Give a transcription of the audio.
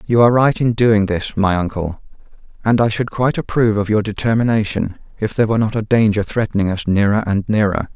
You are right in doing this, my uncle, and I should quite approve of your determination if there were not a danger threatening us nearer and nearer.